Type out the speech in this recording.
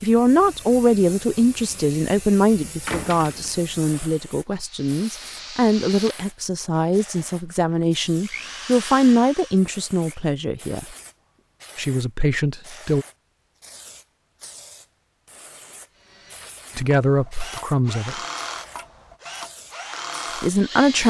If you are not already a little interested and open-minded with regard to social and political questions, and a little exercised in self-examination, you will find neither interest nor pleasure here. She was a patient, to gather up the crumbs of it. Is an unattractive